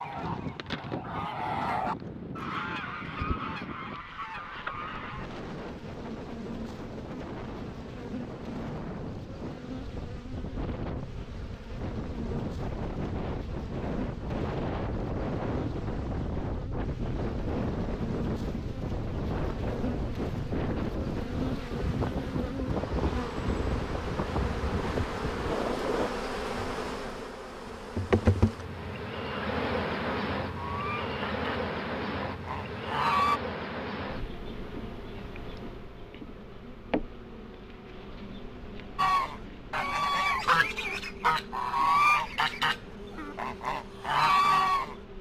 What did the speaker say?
(no speech)